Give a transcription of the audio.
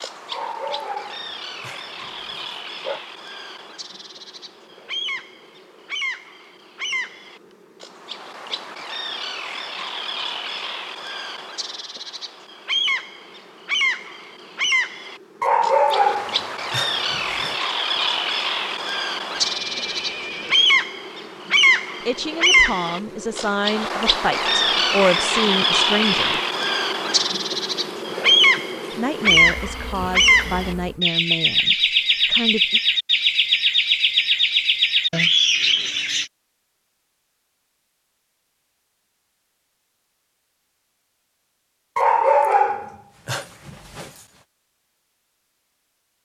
Itching in the palm is a sign of a fight or of seeing a stranger. Nightmare is caused by the nightmare man. Kind of...